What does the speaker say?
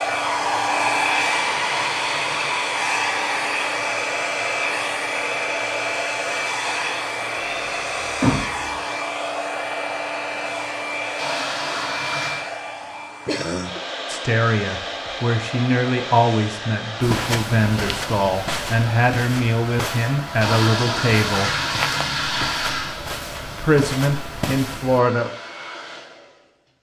Styria, where she nearly always met Bukko Vanderstall and had her meal with him at a little table. Imprisonment in Florida